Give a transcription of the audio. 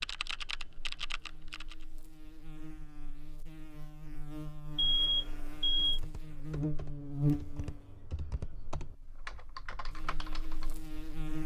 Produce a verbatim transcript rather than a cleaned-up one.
(no speech)